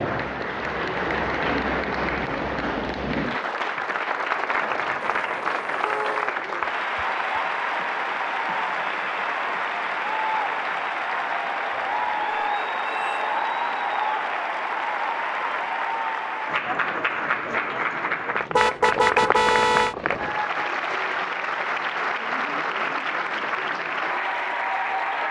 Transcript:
(no speech)